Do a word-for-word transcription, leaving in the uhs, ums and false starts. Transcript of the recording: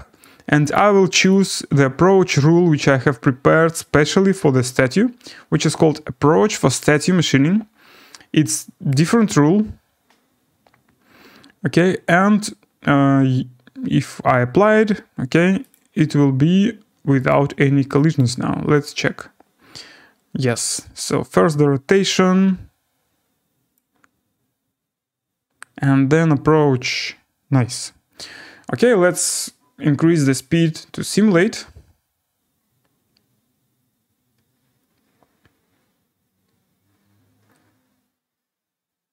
And I will choose the approach rule which I have prepared specially for the statue, which is called approach for statue machining. It's different rule. Okay, and uh, if I apply it, okay, it will be without any collisions now. Let's check. Yes, so first the rotation, and then approach. Nice. Okay, let's increase the speed to simulate.